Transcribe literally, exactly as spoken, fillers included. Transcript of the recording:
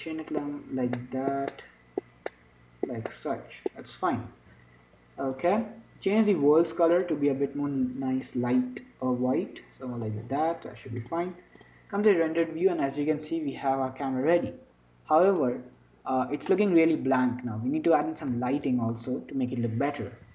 position it like that, like such. That's fine. Okay, change the world's color to be a bit more nice light or white, so like that. That should be fine. Come to the rendered view, and as you can see, we have our camera ready. However, uh, it's looking really blank now. We need to add in some lighting also to make it look better.